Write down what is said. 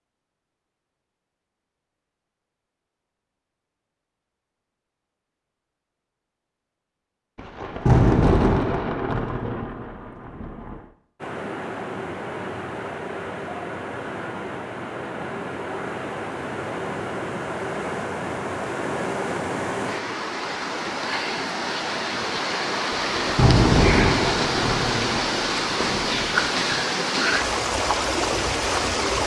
(no speech)